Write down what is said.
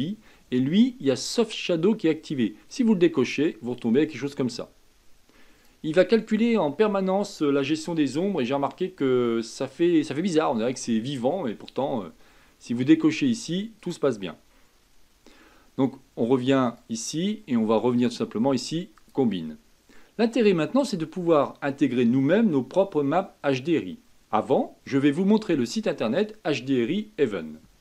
et lui, il y a Soft Shadow qui est activé. Si vous le décochez, vous retombez avec quelque chose comme ça. Il va calculer en permanence la gestion des ombres, et j'ai remarqué que ça fait bizarre, on dirait que c'est vivant, mais pourtant, si vous décochez ici, tout se passe bien. Donc on revient ici, et on va revenir tout simplement ici, combine. L'intérêt maintenant, c'est de pouvoir intégrer nous-mêmes nos propres maps HDRI. Avant, je vais vous montrer le site internet HDRI Heaven.